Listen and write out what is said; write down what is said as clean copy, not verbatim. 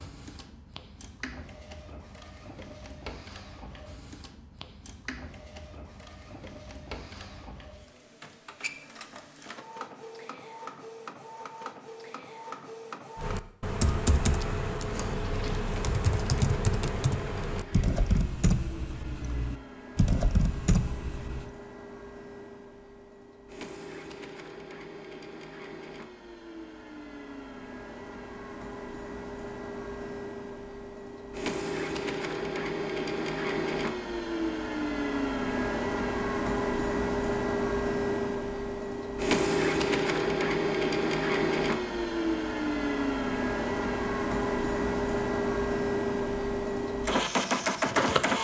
(no speech)